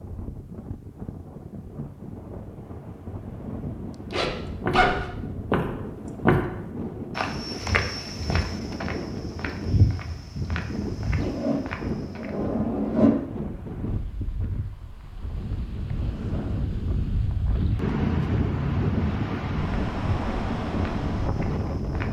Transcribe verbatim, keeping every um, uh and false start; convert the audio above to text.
(no speech)